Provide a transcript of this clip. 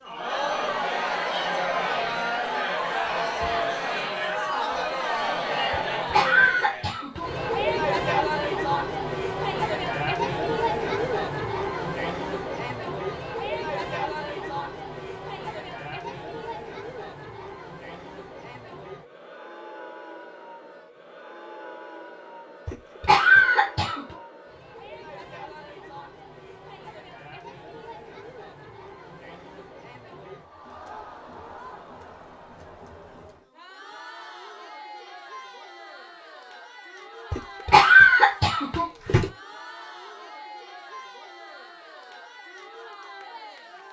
(no speech)